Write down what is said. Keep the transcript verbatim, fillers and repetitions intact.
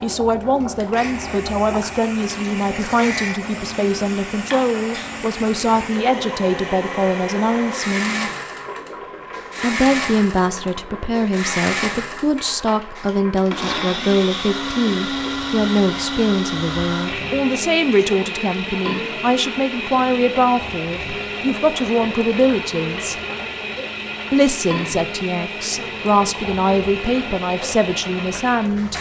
You saw at once that Ransford, however strenuously he might be fighting to keep his face under control, was most certainly agitated by the coroner's announcement. I begged the ambassador to prepare himself with a good stock of indulgence for a bowl of thick tea, who had no experience of the world. All the same, retorted Campany, I should make inquiry at Barthorpe. You've got to draw on probabilities. Listen, said T X, grasping an ivory paper knife savagely in his hand.